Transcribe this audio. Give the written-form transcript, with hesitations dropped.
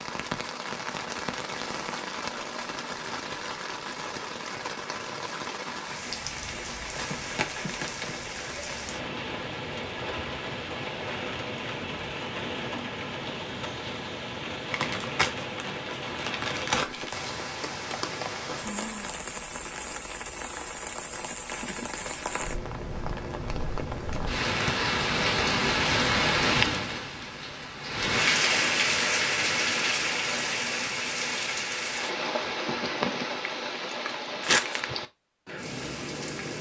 (no speech)